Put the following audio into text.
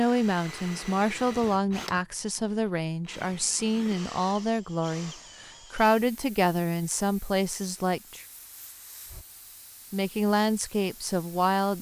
Snowy mountains marshaled along the axis of the range are seen in all their glory, crowded together in some places like making landscapes of wild